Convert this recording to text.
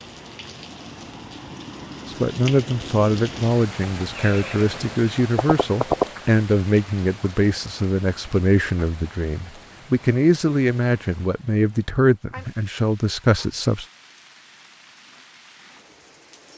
But none of them thought of acknowledging this characteristic as universal, and of making it the basis of an explanation of the dream. We can easily imagine what may have deterred them, and shall discuss it subsequently.